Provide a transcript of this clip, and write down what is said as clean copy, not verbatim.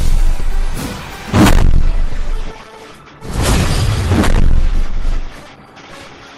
(no speech)